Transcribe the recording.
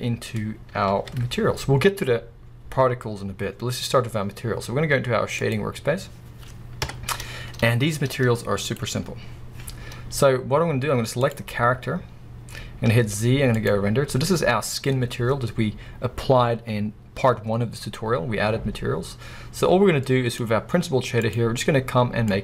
into our materials. We'll get to the particles in a bit, but let's just start with our materials. So we're going to go into our shading workspace. And these materials are super simple. So what I'm going to do, I'm going to select the character. I'm going to hit Z, I'm going to go render. So this is our skin material that we applied in part 1 of this tutorial. We added materials. So all we're going to do is with our principled shader here, we're just going to come and make